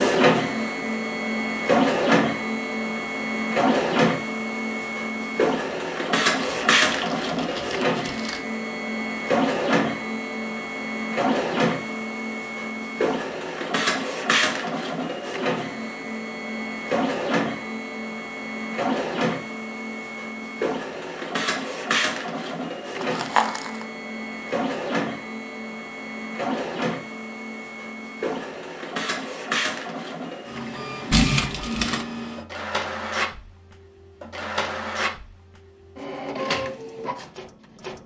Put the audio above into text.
(no speech)